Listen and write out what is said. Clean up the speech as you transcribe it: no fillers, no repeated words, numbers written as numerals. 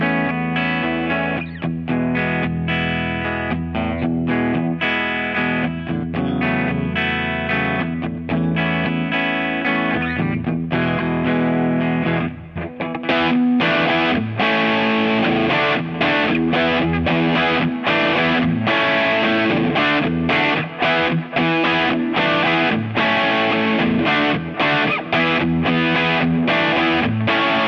(no speech)